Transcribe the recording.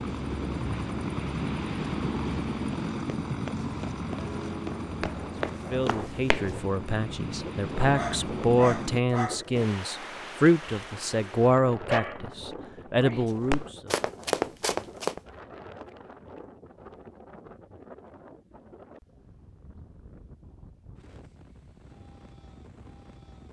Filled with hatred for Apaches. Their packs bore tanned skins, fruit of the saguaro cactus, edible roots of...